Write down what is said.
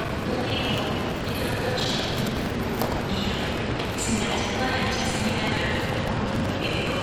(no speech)